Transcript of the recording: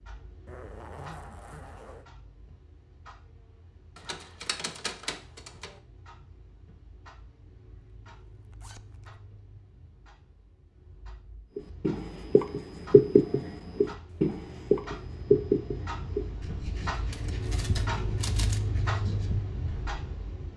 (no speech)